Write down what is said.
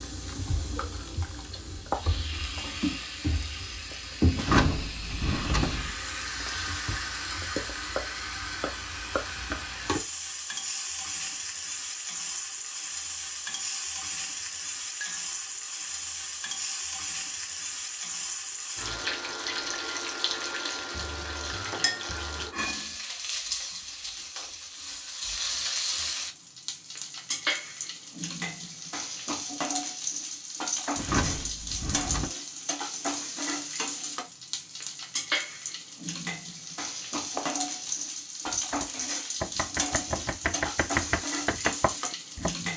(no speech)